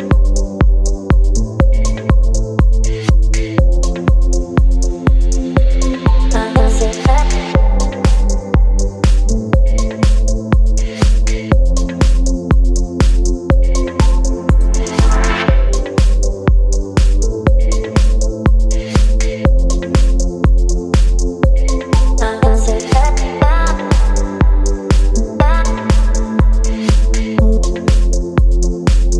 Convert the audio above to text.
(no speech)